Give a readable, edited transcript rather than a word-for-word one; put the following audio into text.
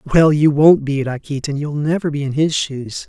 Well, you won't be, Rakit, and you'll never be in his shoes.